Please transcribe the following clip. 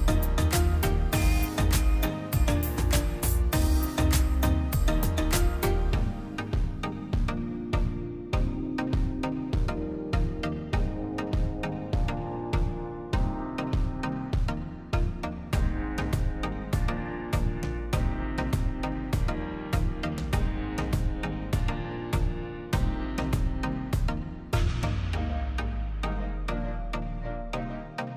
(no speech)